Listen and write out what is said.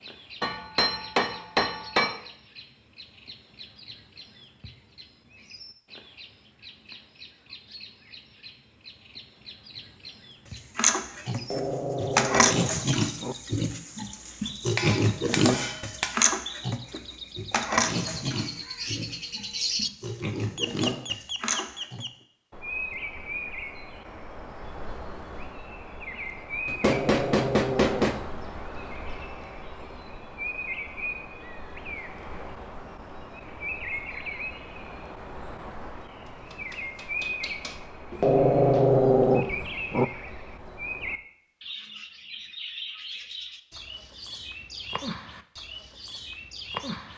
(no speech)